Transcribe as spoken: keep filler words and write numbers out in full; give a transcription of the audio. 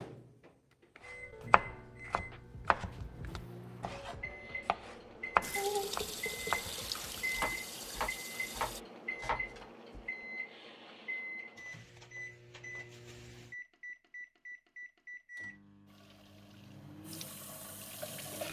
(no speech)